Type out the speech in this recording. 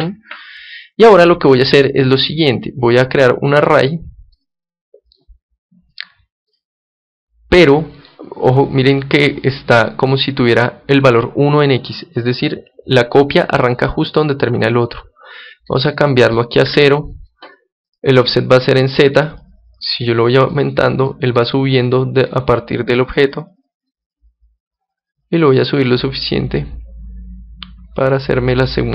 Y ahora lo que voy a hacer es lo siguiente, voy a crear un array, pero, ojo, miren que está como si tuviera el valor 1 en X, es decir, la copia arranca justo donde termina el otro. Vamos a cambiarlo aquí a 0, el offset va a ser en Z, si yo lo voy aumentando, él va subiendo a partir del objeto, y lo voy a subir lo suficiente para hacerme la segunda.